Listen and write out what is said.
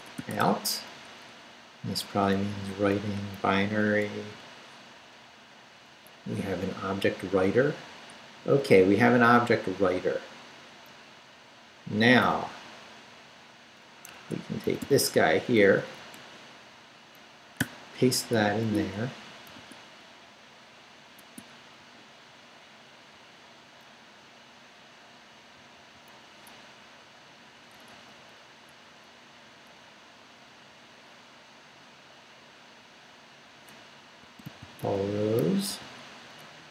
out. This probably means writing binary. We have an object writer. Okay, we have an object writer. Now, we can take this guy here, paste that in there. All rows.